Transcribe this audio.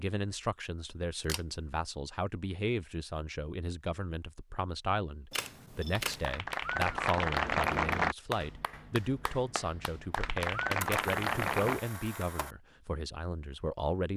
given instructions to their servants and vassals how to behave to Sancho in his government of the Promised Island. The next day, that following Clavileño's flight, the Duke told Sancho to prepare and get ready to go and be governor, for his islanders were already